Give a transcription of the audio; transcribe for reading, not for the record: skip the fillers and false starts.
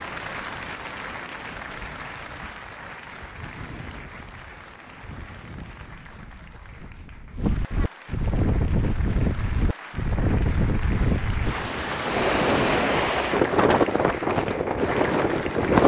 (no speech)